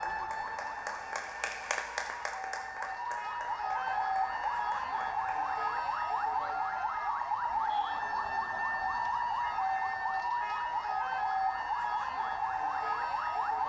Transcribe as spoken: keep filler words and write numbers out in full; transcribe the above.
(no speech)